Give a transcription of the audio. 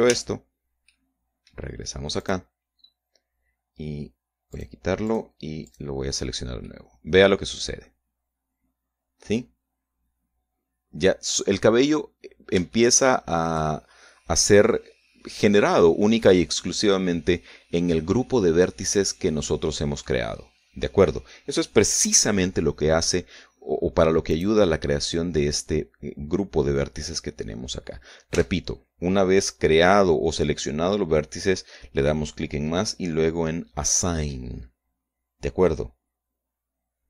esto, regresamos acá y voy a quitarlo y lo voy a seleccionar de nuevo. Vea lo que sucede. ¿Sí? Ya el cabello empieza a ser generado única y exclusivamente en el grupo de vértices que nosotros hemos creado. ¿De acuerdo? Eso es precisamente lo que hace o para lo que ayuda a la creación de este grupo de vértices que tenemos acá. Repito, una vez creado o seleccionado los vértices, le damos clic en más y luego en Assign. ¿De acuerdo?